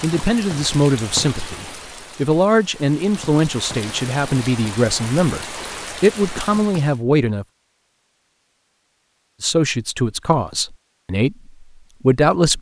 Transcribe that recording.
independent of this motive of sympathy. If a large and influential state should happen to be the aggressing member, it would commonly have weight enough associates to its cause. An 8 would doubtless